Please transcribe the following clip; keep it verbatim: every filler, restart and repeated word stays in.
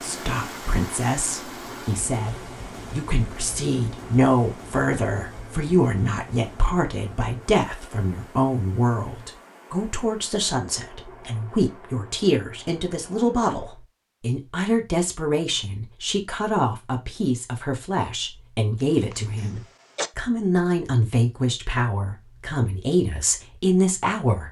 Stop, princess, he said. You can proceed no further, for you are not yet parted by death from your own world. Go towards the sunset and weep your tears into this little bottle. In utter desperation, she cut off a piece of her flesh and gave it to him. Come in thine unvanquished power, come and aid us in this hour.